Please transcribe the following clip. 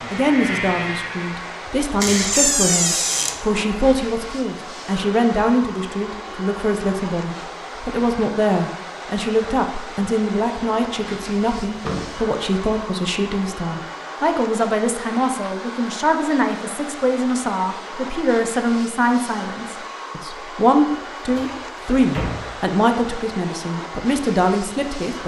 Again Mrs. Darling screamed, this time in distress for him, for she thought he was killed, and she ran down into the street to look for his little body. But it was not there, and she looked up, and in the black night she could see nothing but what she thought was a shooting star. Michael was up by this time also, looking as sharp as a knife with 6 blades and a saw, but Peter suddenly signed silence. 1, 2, 3, and Michael took his medicine, but Mr. Darling slipped his